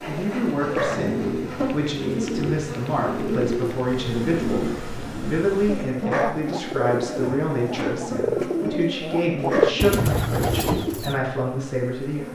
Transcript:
Hebrew word for sin, which means to miss the mark placed before each individual, vividly and aptly describes the real nature of sin, to which he gave me a shook my courage, and I flung the saber to the earth.